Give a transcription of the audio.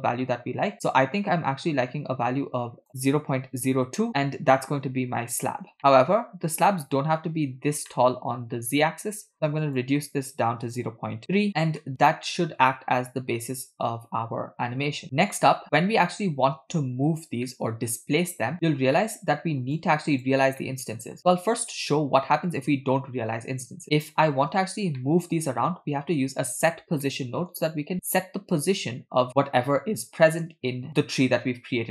value that we like. So I think I'm actually liking a value of 0.02, and that's going to be my slab. However, the slabs don't have to be this tall on the z-axis. So I'm going to reduce this down to 0.3, and that should act as the basis of our animation. Next up, when we actually want to move these or displace them, you'll realize that we need to actually realize the instances. So I'll first show what happens if we don't realize instances. If I want to actually move these around, we have to use a set position node so that we can set the position of whatever is present in the tree that we've created